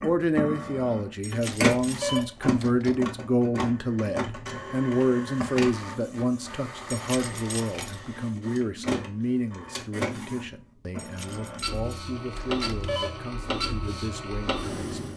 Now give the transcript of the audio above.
Ordinary theology has long since converted its gold into lead, and words and phrases that once touched the heart of the world have become wearisome and meaningless through repetition, and look all through the three worlds that constituted this way of Christ.